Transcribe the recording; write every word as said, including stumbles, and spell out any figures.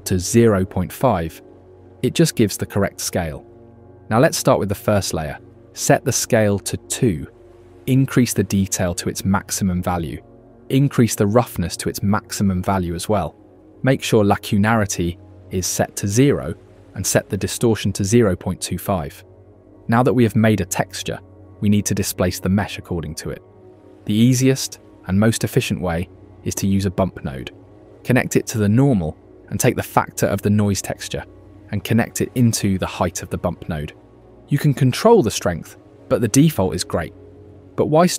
to zero point five. It just gives the correct scale. Now let's start with the first layer. Set the scale to two. Increase the detail to its maximum value. Increase the roughness to its maximum value as well. Make sure lacunarity is set to zero and set the distortion to zero point two five. Now that we have made a texture, we need to displace the mesh according to it. The easiest and most efficient way is to use a bump node. Connect it to the normal and take the factor of the noise texture and connect it into the height of the bump node. You can control the strength, but the default is great. But why